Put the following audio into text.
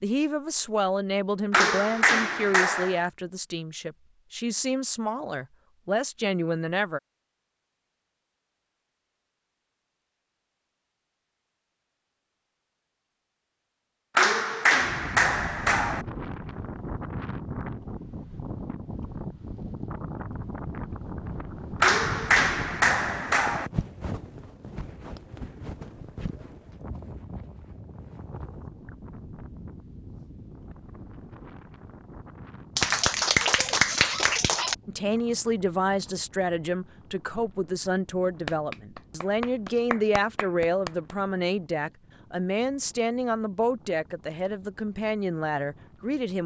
The heave of a swell enabled him to glance incuriously after the steamship. She seemed smaller, less genuine than ever. Simultaneously devised a stratagem to cope with this untoward development. As Lanyard gained the after rail of the promenade deck, a man standing on the boat deck at the head of the companion ladder greeted him